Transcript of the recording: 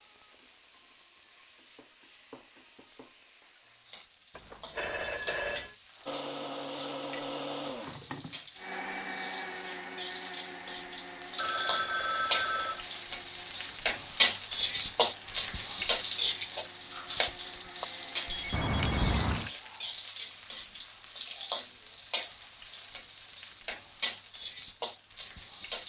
(no speech)